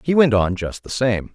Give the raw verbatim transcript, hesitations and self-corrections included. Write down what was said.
He went on just the same.